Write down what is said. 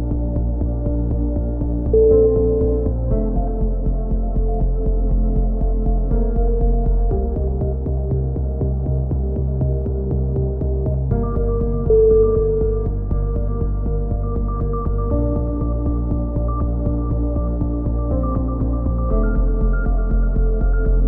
(no speech)